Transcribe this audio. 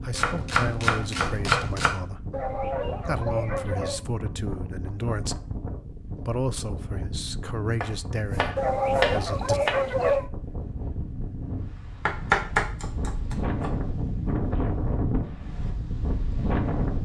I spoke kind words of praise to my father, not alone for his fortitude and endurance, but also for his courageous daring as a